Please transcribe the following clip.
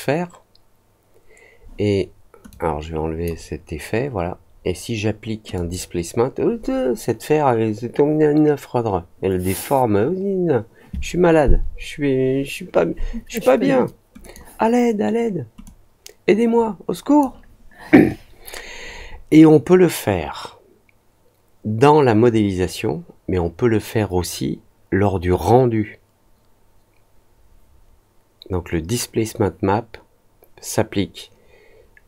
faire. Et alors je vais enlever cet effet, voilà. Et si j'applique un displacement, cette sphère, c'est une fraudre, elle déforme. Je suis malade, je suis pas bien. À l'aide, aidez-moi, au secours. Et on peut le faire dans la modélisation, mais on peut le faire aussi lors du rendu. Donc le displacement map s'applique